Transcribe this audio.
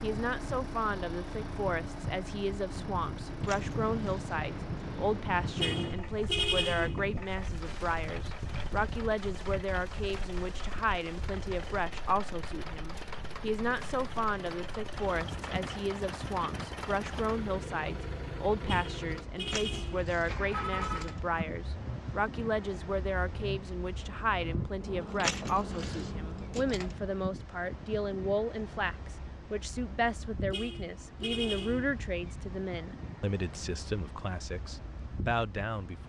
He is not so fond of the thick forests as he is of swamps, brush-grown hillsides, old pastures, and places where there are great masses of briars. Rocky ledges where there are caves in which to hide and plenty of brush also suit him. He is not so fond of the thick forests as he is of swamps, brush-grown hillsides, old pastures, and places where there are great masses of briars. Rocky ledges where there are caves in which to hide and plenty of brush also suit him. Women, for the most part, deal in wool and flax, which suit best with their weakness, leaving the ruder trades to the men. Limited system of classics, bowed down before